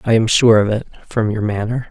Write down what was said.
I am sure of it from your manner.